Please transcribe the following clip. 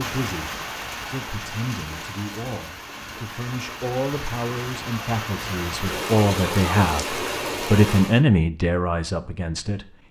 busy, still pretending to be all, to furnish all the powers and faculties with all that they have. But if an enemy dare rise up against it,